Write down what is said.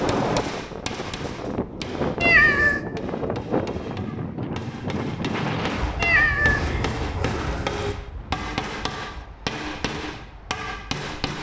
(no speech)